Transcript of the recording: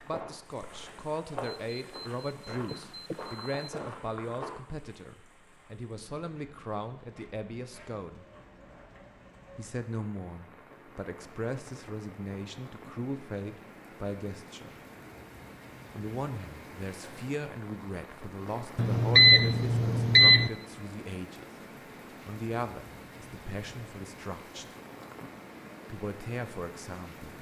But the Scotch called to their aid Robert Bruce, the grandson of Baliol's competitor, and he was solemnly crowned at the Abbey of Scone. He said no more, but expressed his resignation to cruel fate by a gesture. On the one hand, there is fear and regret for the loss of the whole edifice constructed through the ages. On the other is the passion for destruction. To Voltaire, for example,